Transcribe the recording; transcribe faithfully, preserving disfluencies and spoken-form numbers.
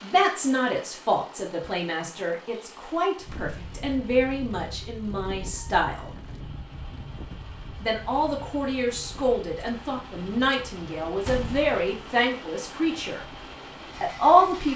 "That's not its fault," said the Playmaster. "It's quite perfect, and very much in my style." Then all the courtiers scolded, and thought the Nightingale was a very thankless creature. All the people